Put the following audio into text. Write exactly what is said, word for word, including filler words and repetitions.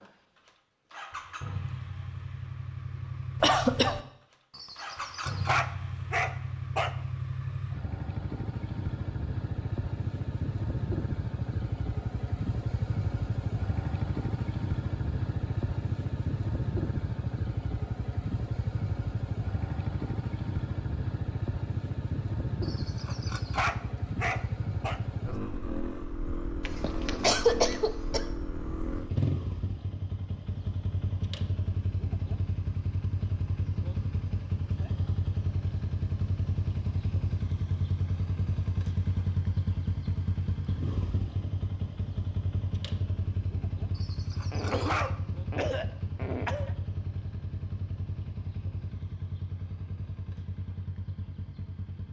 (no speech)